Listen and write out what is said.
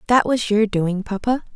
That was your doing, Papa?